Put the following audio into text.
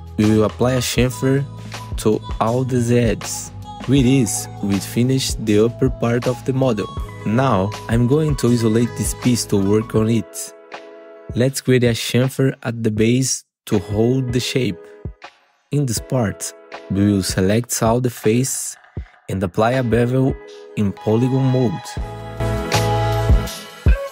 We will apply a chamfer to all these edges. With this, we finish the upper part of the model. Now, I'm going to isolate this piece to work on it. Let's create a chamfer at the base to hold the shape. In this part, we will select all the face and apply a bevel in polygon mode.